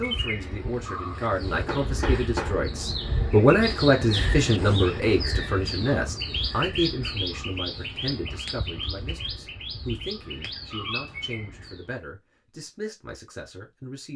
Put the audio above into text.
Pilfering to the orchard and garden, I confiscated his droits. But when I had collected a sufficient number of eggs to furnish a nest, I gave information of my pretended discovery to my mistress, who, thinking she had not changed for the better, dismissed my successor and received